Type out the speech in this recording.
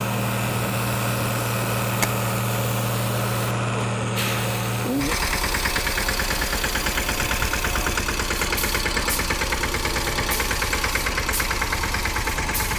(no speech)